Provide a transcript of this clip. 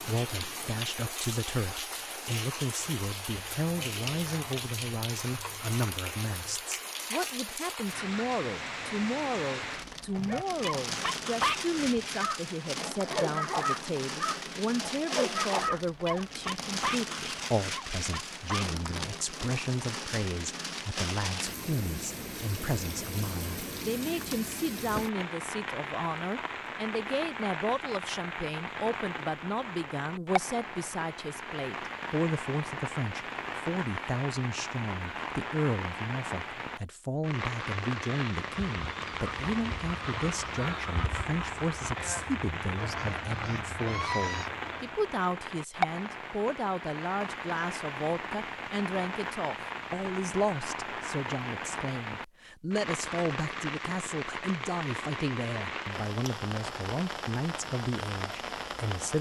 Walter dashed up to the turret, and looking seaward beheld rising over the horizon a number of masts. What would happen tomorrow? Just 2 minutes after he had sat down for the table, one terrible thought overwhelmed him completely. All present joined in expressions of praise at the lad's coolness and presence of mind. They made him sit down in the seat of honor, and again a bottle of champagne, opened but not begun, was set beside his plate. For the force of the French, 40,000 strong, the Earl of Norfolk had fallen back and rejoined the king, but even after this junction the French forces exceeded those of Edward fourfold. He put out his hand, poured out a large glass of vodka, and drank it off. "All is lost," Sir John exclaimed. "Let us fall back to the castle and die fighting there." By one of the most gallant knights of the age, and the